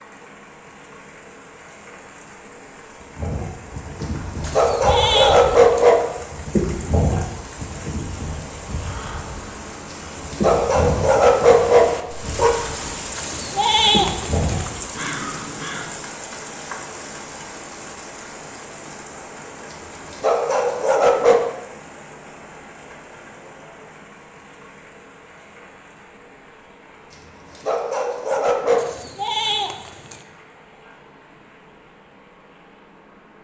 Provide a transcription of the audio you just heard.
(no speech)